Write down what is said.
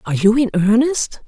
Are you in earnest?